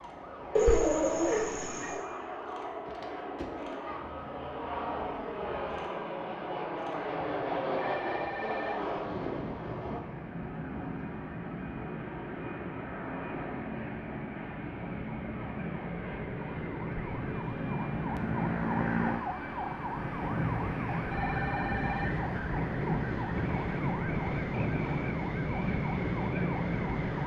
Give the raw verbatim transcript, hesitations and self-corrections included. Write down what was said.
(no speech)